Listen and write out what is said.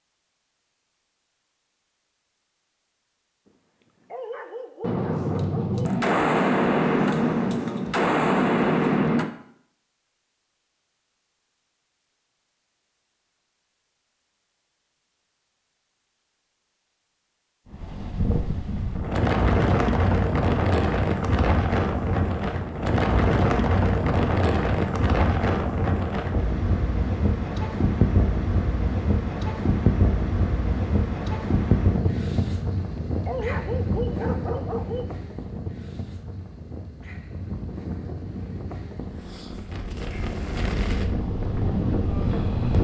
(no speech)